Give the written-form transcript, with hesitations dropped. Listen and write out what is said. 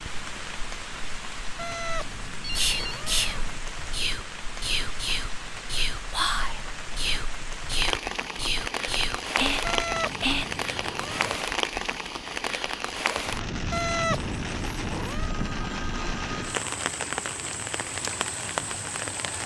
(no speech)